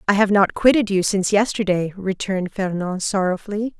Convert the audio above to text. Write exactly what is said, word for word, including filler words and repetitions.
I have not quitted you since yesterday, returned Fernand sorrowfully.